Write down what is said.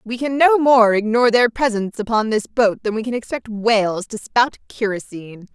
We can no more ignore their presence upon this boat than we can expect whales to spout kerosene.